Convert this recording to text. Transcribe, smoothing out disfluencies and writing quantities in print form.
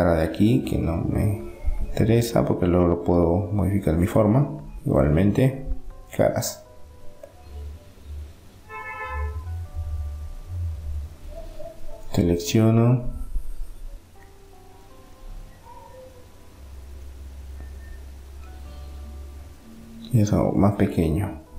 de aquí que no me interesa porque luego puedo modificar mi forma. Igualmente caras. Selecciono, y eso más pequeño.